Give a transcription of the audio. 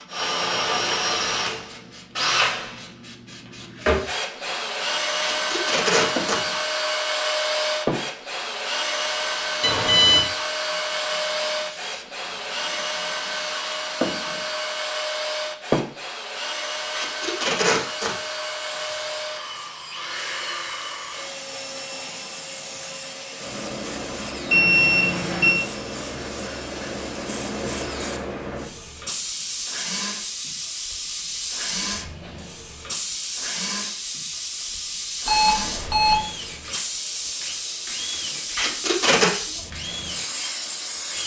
(no speech)